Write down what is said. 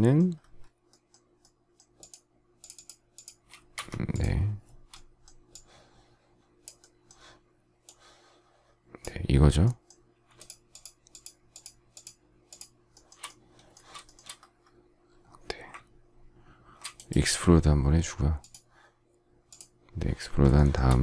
는 네, 이거죠. 네, 익스플로드 한번 해주고요. 네, 익스플로드 한 다음에